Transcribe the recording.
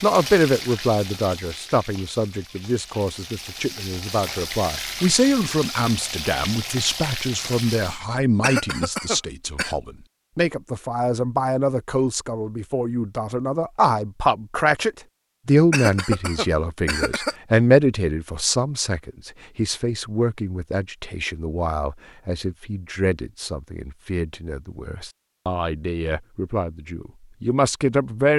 Not a bit of it, replied the Dodger, stopping the subject of discourse as Mr. Chitling was about to reply. We sailed from Amsterdam with dispatches from their high mightiness, the States of Holland. Make up the fires and buy another coal scuttle before you dot another I, Pub Cratchit. The old man bit his yellow fingers and meditated for some seconds, his face working with agitation the while, as if he dreaded something and feared to know the worst. "Ay, dear," replied the Jew, "you must get up very